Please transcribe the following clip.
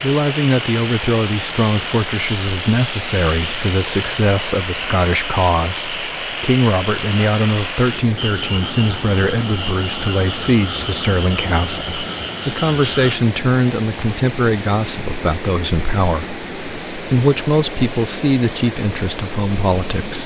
Realizing that the overthrow of these strong fortresses was necessary to the success of the Scottish cause, King Robert in the autumn of 1313 sent his brother Edward Bruce to lay siege to Stirling Castle. The conversation turned on the contemporary gossip about those in power, in which most people see the chief interest of home politics.